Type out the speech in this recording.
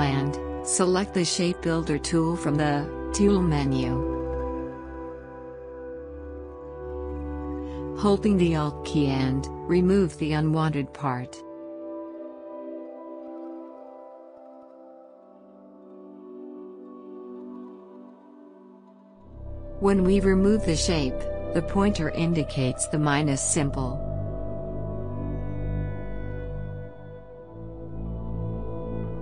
And select the Shape Builder tool from the Tool menu. Holding the Alt key and remove the unwanted part. When we remove the shape, the pointer indicates the minus symbol.